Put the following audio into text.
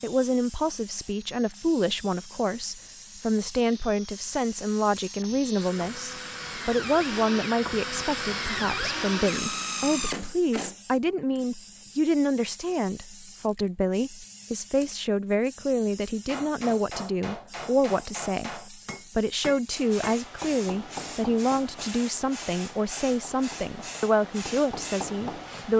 It was an impulsive speech, and a foolish one, of course, from the standpoint of sense and logic and reasonableness, but it was one that might be expected, perhaps, from Billy. "Oh, but please, I didn't mean you didn't understand," faltered Billy. His face showed very clearly that he did not know what to do, or what to say. But it showed, too, as clearly, that he longed to do something or say something. "You're welcome to it," says he, "though